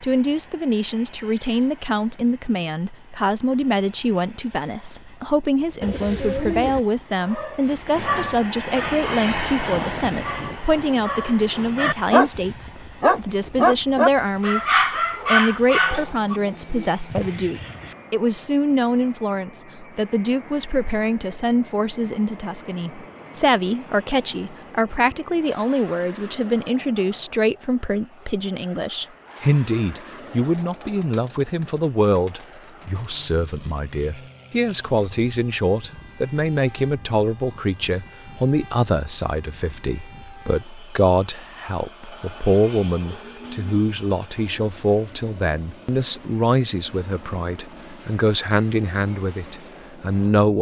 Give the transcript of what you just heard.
To induce the Venetians to retain the Count in the command, Cosmo de' Medici went to Venice, hoping his influence would prevail with them, and discussed the subject at great length before the Senate, pointing out the condition of the Italian states, the disposition of their armies, and the great preponderance possessed by the Duke. It was soon known in Florence that the Duke was preparing to send forces into Tuscany. Savvy, or catchy, are practically the only words which have been introduced straight from Pidgin English. Indeed, you would not be in love with him for the world. Your servant, my dear. He has qualities, in short, that may make him a tolerable creature on the other side of 50. But God help the poor woman to whose lot he shall fall till then. Venus rises with her pride, and goes hand in hand with it, and no